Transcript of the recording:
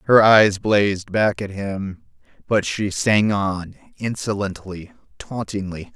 Her eyes blazed back at him, but she sang on, insolently, tauntingly.